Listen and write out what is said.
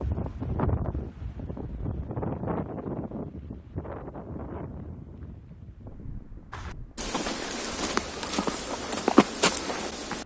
(no speech)